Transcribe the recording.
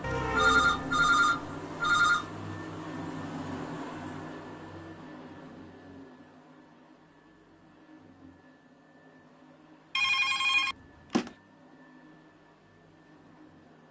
(no speech)